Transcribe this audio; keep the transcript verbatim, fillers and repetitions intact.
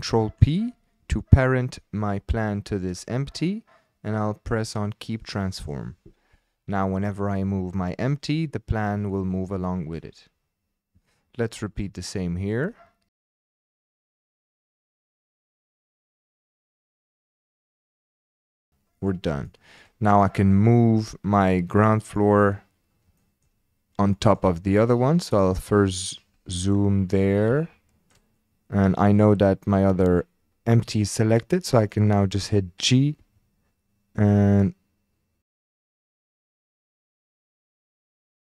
control P to parent my plan to this empty, and I'll press on keep transform. Now whenever I move my empty, the plan will move along with it. Let's repeat the same here. We're done. Now I can move my ground floor on top of the other one. So I'll first zoom there. And I know that my other empty is selected. So I can now just hit G and